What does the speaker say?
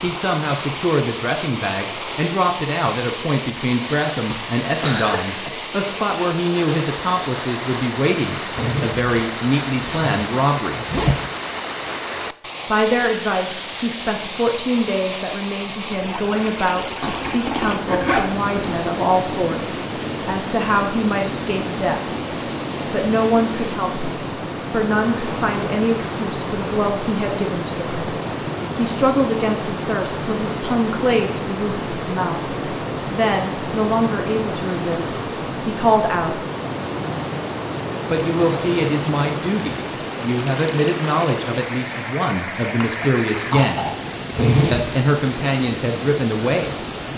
He somehow secured the dressing bag and dropped it out at a point between Grantham and Essendine, a spot where he knew his accomplices would be waiting, a very neatly planned robbery. By their advice, he spent the 14 days that remained to him going about to seek counsel from wise men of all sorts, as to how he might escape death. But no one could help him, for none could find any excuse for the blow he had given to the prince. He struggled against his thirst till his tongue clave to the roof of his mouth. Then, no longer able to resist, he called out, "But you will see it is my duty. You have admitted knowledge of at least one of the mysterious gang," and her companions had driven away.